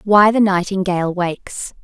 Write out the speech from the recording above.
Why the Nightingale Wakes.